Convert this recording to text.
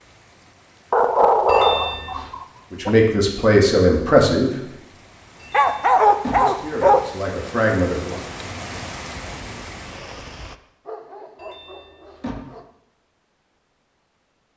which make this play so impressive. Here it is, like a fragment of light.